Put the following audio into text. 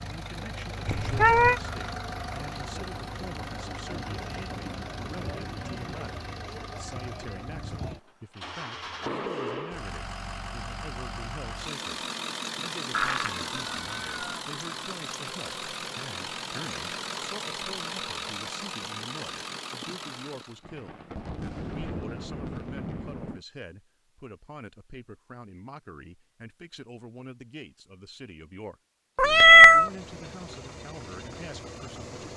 In connection with the church estate, I consider the cleanliness of certain behavior relative to the latter, a salutary maxim, if in fact there is a narrative, it has ever been held sacred. Under the backing of these matters, they heard cries for help, and, turning, saw a poor leper who was seated in the mud. The Duke of York was killed. He ordered some of her men to cut off his head, put upon it a paper crown in mockery, and fix it over one of the gates of the city of York. He went into the house of a cowherd and asked for some